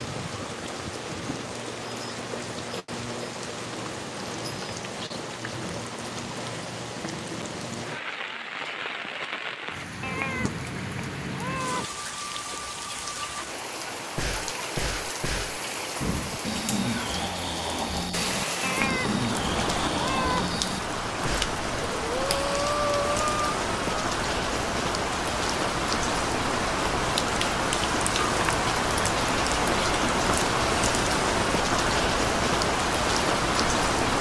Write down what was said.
(no speech)